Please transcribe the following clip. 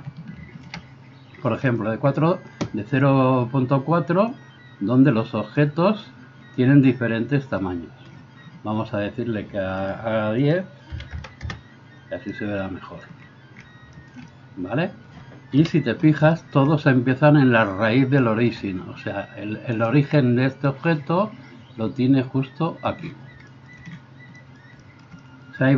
Por ejemplo, de 0.4, donde los objetos tienen diferentes tamaños. Vamos a decirle que haga 10, y así se verá mejor. ¿Vale? Y si te fijas, todos empiezan en la raíz del origen, o sea, el origen de este objeto lo tiene justo aquí.